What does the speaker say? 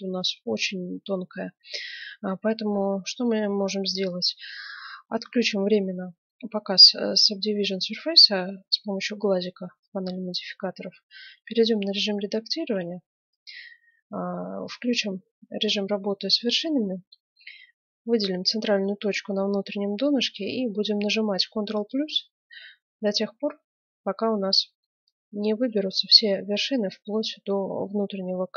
у нас очень тонкая. Поэтому что мы можем сделать? Отключим временно показ Subdivision Surface с помощью глазика в панели модификаторов. Перейдем на режим редактирования. Включим режим работы с вершинами. Выделим центральную точку на внутреннем донышке и будем нажимать Ctrl+ до тех пор, пока у нас не выберутся все вершины вплоть до внутреннего